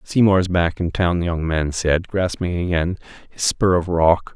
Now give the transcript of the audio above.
"Seymour's back in town," the young man said, grasping again his spur of rock.